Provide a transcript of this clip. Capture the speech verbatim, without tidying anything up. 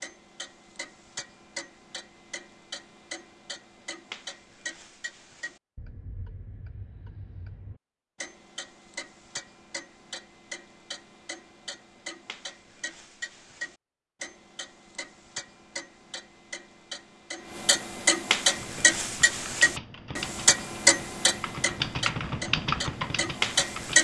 (no speech)